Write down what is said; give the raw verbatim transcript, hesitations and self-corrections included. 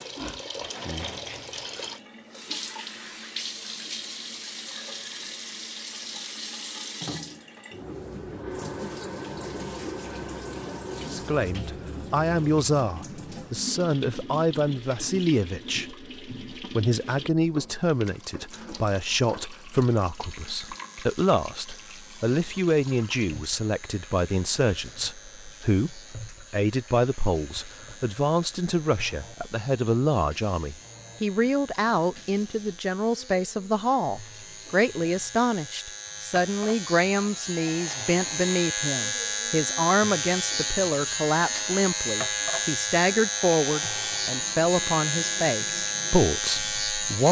Mm. Exclaimed, "I am your Tsar, the son of Ivan Vassilievich," when his agony was terminated by a shot from an arquebus. At last, a Lithuanian Jew was selected by the insurgents, who, aided by the Poles, advanced into Russia at the head of a large army. He reeled out into the general space of the hall, greatly astonished. Suddenly Graham's knees bent beneath him. His arm against the pillar collapsed limply. He staggered forward and fell upon his face. Sports.